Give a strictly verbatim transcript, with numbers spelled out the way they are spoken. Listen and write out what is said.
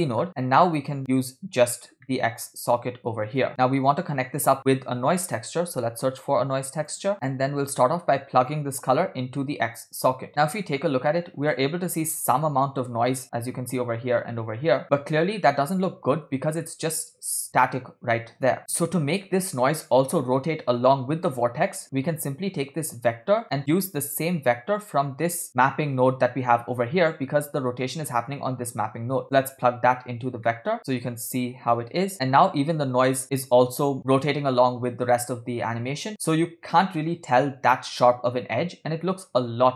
node, and now we can use just the X socket over here. Now we want to connect this up with a noise texture, so let's search for a noise texture, and then we'll start off by plugging this color into the X socket. Now if we take a look at it, we are able to see some amount of noise, as you can see over here and over here, but clearly that doesn't look good because it's just static right there. So to make this noise also rotate along with the vortex, we can simply take this vector and use the same vector from this mapping node that we have over here, because the rotation is happening on this mapping node. Let's plug that into the vector so you can see how it is. And now even the noise is also rotating along with the rest of the animation, so you can't really tell that sharp of an edge, and it looks a lot